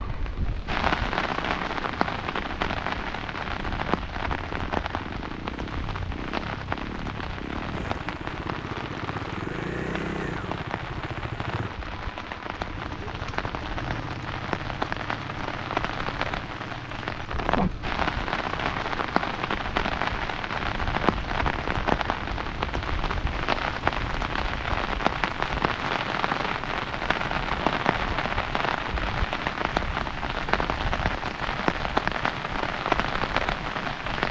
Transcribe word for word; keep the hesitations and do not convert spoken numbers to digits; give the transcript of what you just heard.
(no speech)